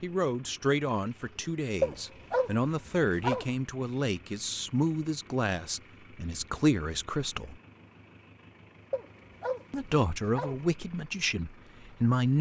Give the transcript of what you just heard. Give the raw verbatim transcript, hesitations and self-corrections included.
He rode straight on for two days, and on the third he came to a lake as smooth as glass and as clear as crystal. "The daughter of a wicked magician, and my